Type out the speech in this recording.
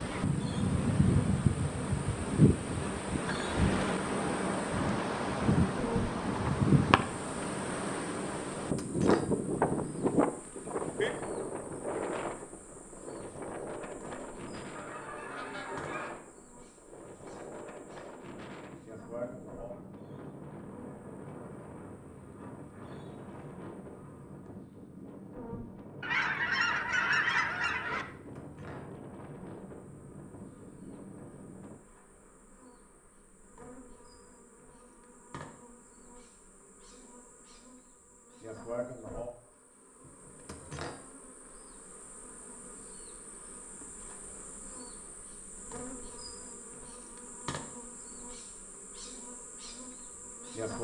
Just work in the hole. Just